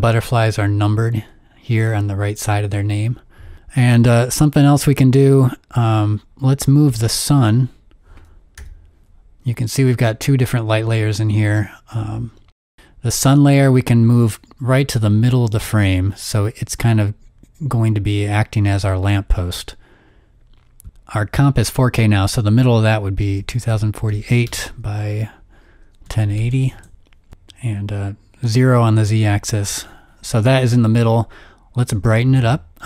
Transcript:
Butterflies are numbered here on the right side of their name. And something else we can do, let's move the sun. You can see we've got two different light layers in here. The sun layer we can move right to the middle of the frame, so it's kind of going to be acting as our lamppost. Our comp is 4K now, so the middle of that would be 2048 by 1080, and 0 on the Z-axis. So that is in the middle. Let's brighten it up.